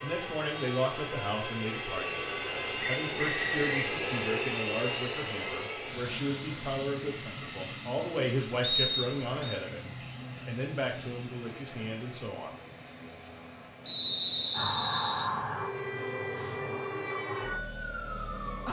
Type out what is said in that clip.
The next morning they locked up the house and made a party. Having first secured Mrs. Teeberk in a large wicker hamper, where she would be tolerably comfortable, all the way his wife kept running on ahead of him, and then back to him to lick his hand and so on.